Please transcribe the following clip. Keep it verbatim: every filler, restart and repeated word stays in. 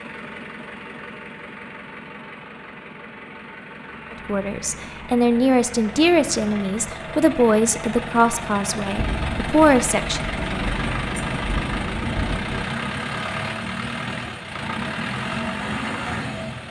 Quarters, and their nearest and dearest enemies were the boys of the Cross Causeway, the poorer section.